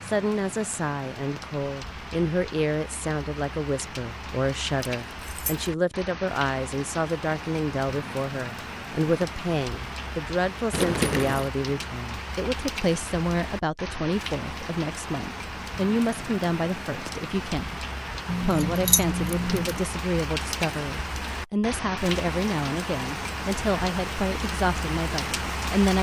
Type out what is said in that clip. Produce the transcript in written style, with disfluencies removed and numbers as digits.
sudden as a sigh and cold. In her ear it sounded like a whisper or a shudder, and she lifted up her eyes and saw the darkening dell before her, and with a pang, the dreadful sense of reality returned. It will take place somewhere about the 24th of next month, and you must come down by the 1st if you can. Upon what I fancied would prove a disagreeable discovery. And this happened every now and again, until I had quite exhausted my budget, and then I